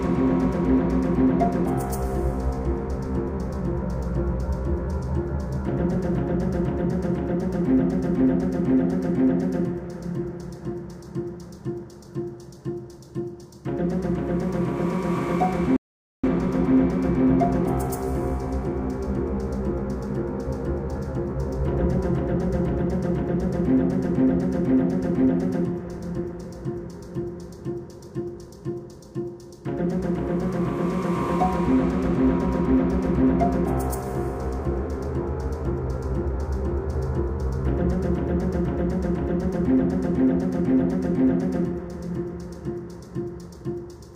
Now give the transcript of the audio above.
(no speech)